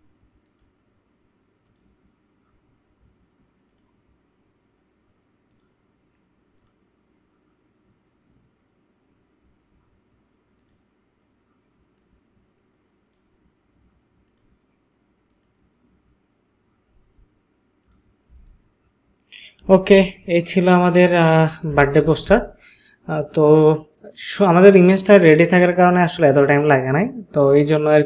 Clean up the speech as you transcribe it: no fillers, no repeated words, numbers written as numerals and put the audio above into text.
ওকে, এই ছিল আমাদের বার্থডে পোস্টার। তো আমাদের ইমেজটা রেডি থাকার কারণে আসলে এত টাইম লাগে নাই, তো এই জন্য আর